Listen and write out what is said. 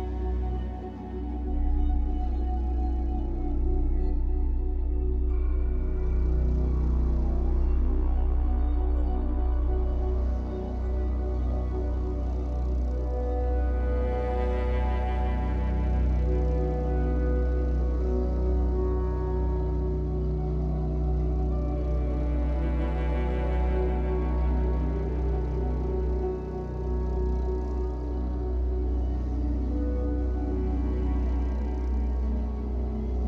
(no speech)